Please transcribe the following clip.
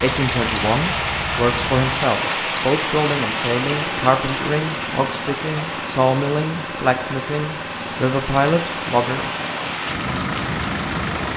1821, works for himself: boat building and sailing, carpentering, hog sticking, sawmilling, blacksmithing, river pilot, logger, etc.